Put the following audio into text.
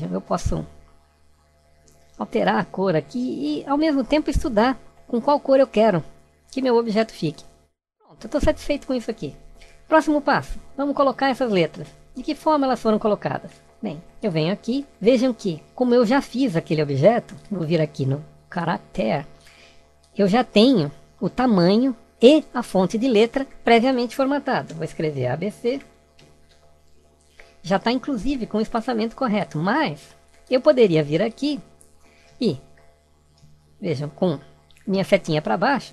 Eu posso alterar a cor aqui e ao mesmo tempo estudar com qual cor eu quero que meu objeto fique. Pronto, eu estou satisfeito com isso aqui. Próximo passo, vamos colocar essas letras. De que forma elas foram colocadas? Bem, eu venho aqui, vejam que, como eu já fiz aquele objeto, vou vir aqui no Character, eu já tenho o tamanho e a fonte de letra previamente formatada. Vou escrever ABC. Já está inclusive com o espaçamento correto, mas eu poderia vir aqui e, vejam, com minha setinha para baixo,